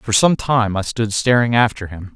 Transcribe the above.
For some time I stood staring after him,